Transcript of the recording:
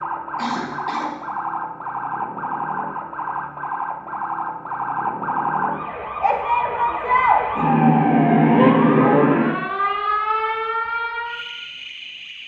(no speech)